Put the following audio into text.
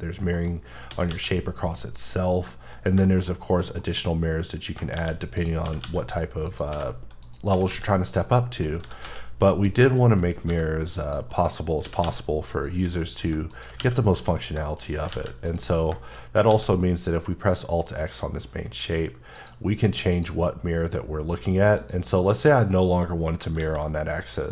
There's mirroring on your shaper cross itself, and then there's of course additional mirrors that you can add depending on what type of levels you're trying to step up to. But we did want to make mirrors possible as possible for users to get the most functionality of it. And so that also means that if we press Alt-X on this main shape, we can change what mirror that we're looking at. And so let's say I no longer wanted to mirror on that axis.